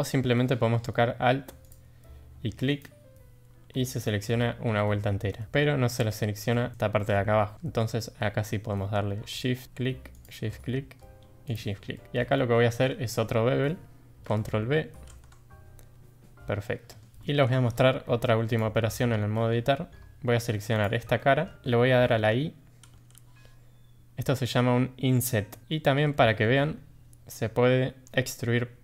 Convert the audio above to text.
O simplemente podemos tocar Alt y clic y se selecciona una vuelta entera, pero no se la selecciona esta parte de acá abajo. Entonces acá sí podemos darle Shift clic y Shift clic. Y acá lo que voy a hacer es otro bevel, Control V. Perfecto. Y les voy a mostrar otra última operación en el modo editar. Voy a seleccionar esta cara, le voy a dar a la I. Esto se llama un inset. Y también para que vean, se puede extruir